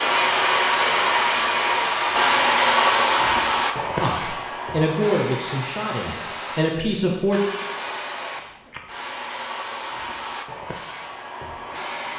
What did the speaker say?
And a gourd with some shot in it. And a piece of pork.